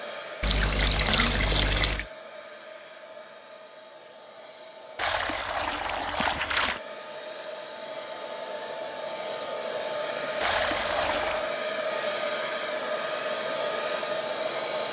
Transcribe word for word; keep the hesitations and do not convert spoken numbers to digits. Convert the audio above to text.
(no speech)